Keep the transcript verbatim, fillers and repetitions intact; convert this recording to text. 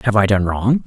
have I done wrong?